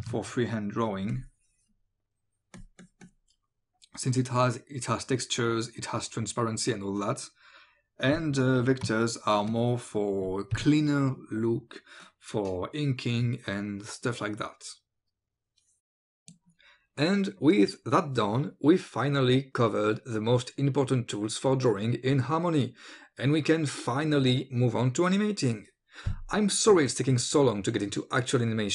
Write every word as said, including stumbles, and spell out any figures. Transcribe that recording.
for freehand drawing. Since it has it has textures, it has transparency and all that. And uh, vectors are more for cleaner look, for inking and stuff like that. And with that done, we've finally covered the most important tools for drawing in Harmony, and we can finally move on to animating. I'm sorry it's taking so long to get into actual animation.